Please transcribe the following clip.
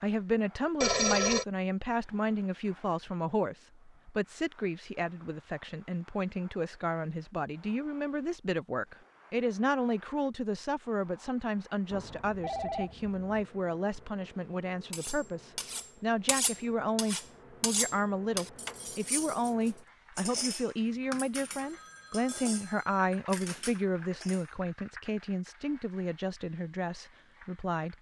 I have been a tumbler from my youth, and I am past minding a few falls from a horse. But Sitgreaves," he added with affection, and pointing to a scar on his body, "do you remember this bit of work? It is not only cruel to the sufferer, but sometimes unjust to others, to take human life where a less punishment would answer the purpose. Now, Jack, if you were only... move your arm a little. If you were only... I hope you feel easier, my dear friend?" Glancing her eye over the figure of this new acquaintance, Katy instinctively adjusted her dress, replied,